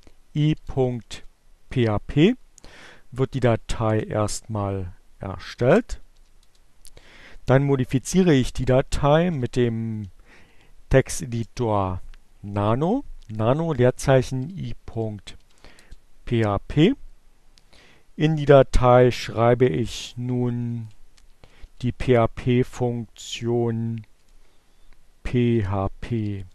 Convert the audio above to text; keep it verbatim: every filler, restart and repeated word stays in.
i.php wird die Datei erstmal erstellt. Dann modifiziere ich die Datei mit dem Texteditor Nano, Nano Leerzeichen i.php. In die Datei schreibe ich nun die P H P-Funktion php